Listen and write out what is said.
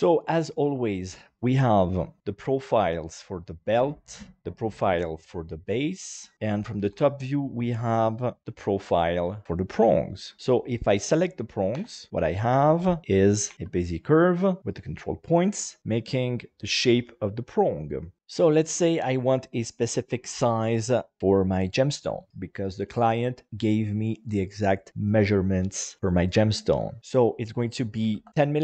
So as always, we have the profiles for the belt, the profile for the base, and from the top view, we have the profile for the prongs. So if I select the prongs, what I have is a basic curve with the control points, making the shape of the prong. So let's say I want a specific size for my gemstone because the client gave me the exact measurements for my gemstone. So it's going to be 10 millimeters.